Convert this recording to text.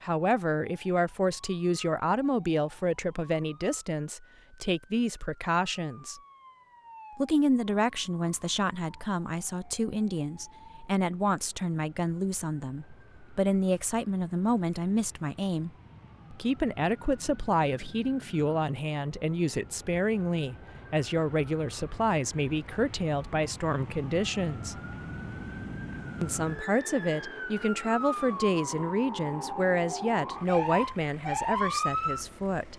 However, if you are forced to use your automobile for a trip of any distance, take these precautions. Looking in the direction whence the shot had come, I saw 2 Indians, and at once turned my gun loose on them. But in the excitement of the moment, I missed my aim. Keep an adequate supply of heating fuel on hand and use it sparingly, as your regular supplies may be curtailed by storm conditions. In some parts of it, you can travel for days in regions where as yet no white man has ever set his foot.